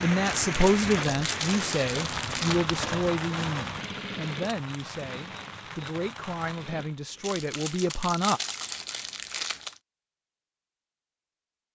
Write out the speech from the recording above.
In that supposed event, you say, you will destroy the Union. And then you say, the great crime of having destroyed it will be upon us.